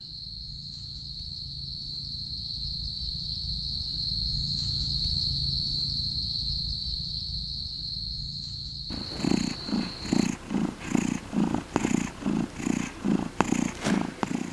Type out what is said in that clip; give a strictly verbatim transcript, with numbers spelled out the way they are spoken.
(no speech)